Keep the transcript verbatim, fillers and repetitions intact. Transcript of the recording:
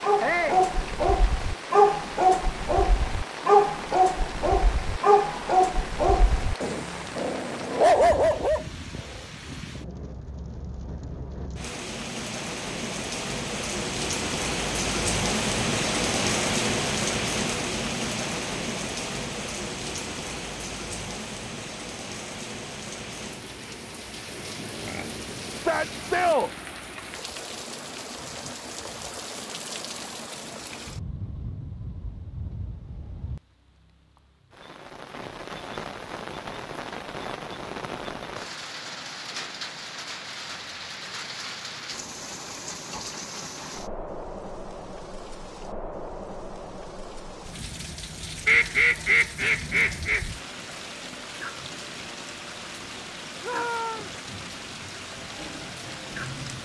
Stand still!